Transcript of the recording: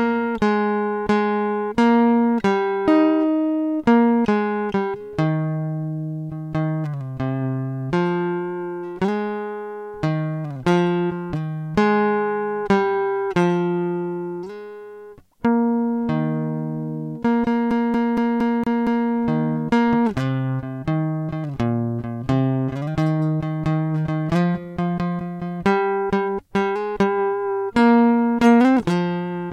(no speech)